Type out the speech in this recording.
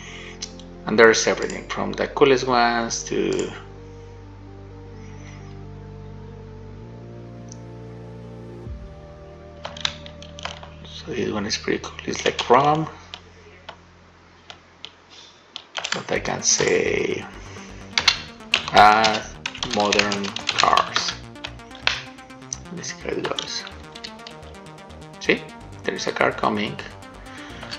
And there's everything from the coolest ones to so this one is pretty cool. It's like ROM, but I can say modern cars. Let's see how it goes. See, there is a car coming.